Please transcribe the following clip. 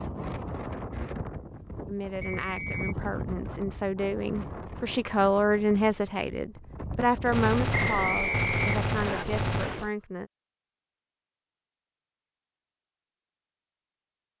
Committed an act of impertinence in so doing, for she colored and hesitated, but after a moment's pause, with a kind of desperate frankness,